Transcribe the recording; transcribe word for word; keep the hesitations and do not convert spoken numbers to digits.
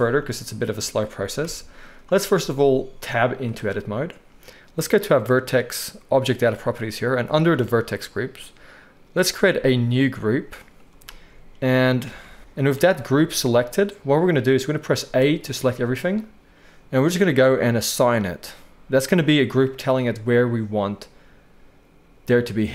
further because it's a bit of a slow process. Let's first of all tab into edit mode. Let's go to our vertex object data properties here, and under the vertex groups, let's create a new group. And, and with that group selected, what we're going to do is we're going to press A to select everything. And we're just going to go and assign it. That's going to be a group telling it where we want there to be